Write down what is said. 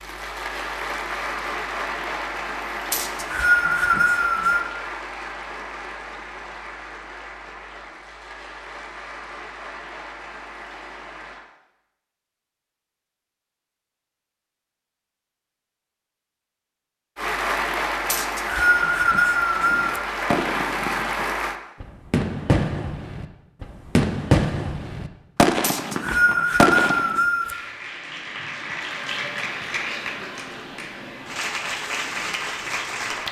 (no speech)